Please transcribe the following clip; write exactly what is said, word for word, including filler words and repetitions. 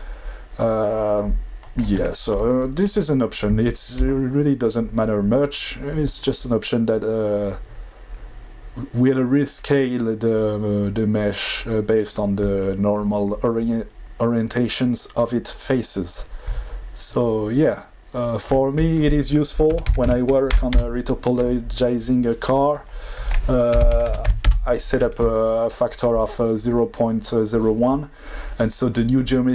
Uh, yeah, so this is an option. It's, it really doesn't matter much. It's just an option that uh, will rescale the, uh, the mesh uh, based on the normal orient orientations of its faces. So yeah, uh, for me it is useful when I work on a retopologizing a car. Uh, I set up a factor of uh, zero point zero one, and so the new geometry